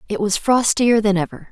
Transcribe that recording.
It was frostier than ever.